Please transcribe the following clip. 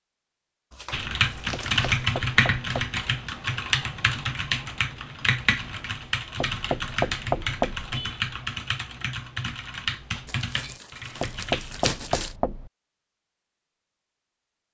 (no speech)